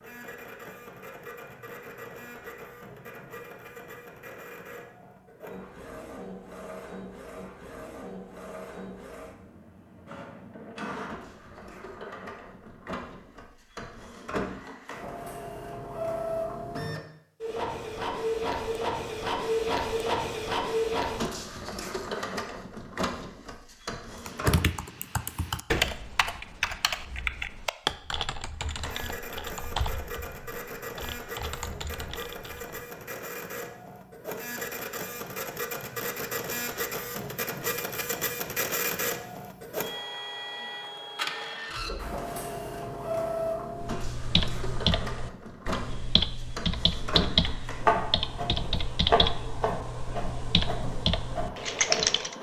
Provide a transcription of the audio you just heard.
(no speech)